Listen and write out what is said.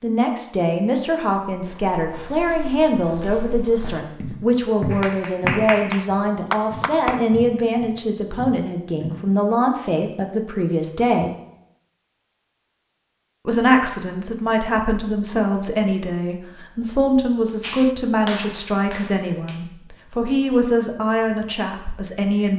The next day Mr. Hawkins scattered flaring handbills over the district, which were worded in a way designed to offset any advantage his opponent had gained from the lawn fête of the previous day. It was an accident that might happen to themselves any day, and Thornton was as good to manage a strike as anyone, for he was as iron a chap as any in